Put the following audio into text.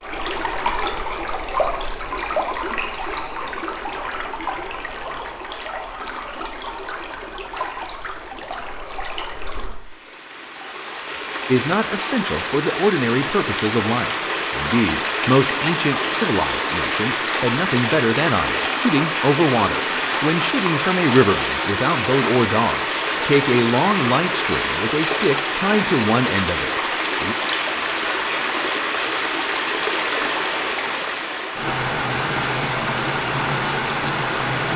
is not essential for the ordinary purposes of life. Indeed, most ancient civilized nations had nothing better than iron, shooting over water. When shooting from a riverbank without boat or dog, take a long light string with a stick tied to one end of it.